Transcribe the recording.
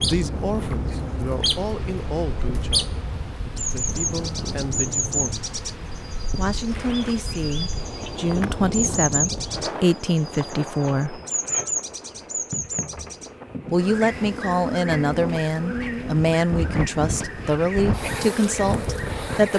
These orphans were all in all to each other, the feeble and the deformed. Washington, D.C., June 27, 1854. Will you let me call in another man, a man we can trust thoroughly to consult, that the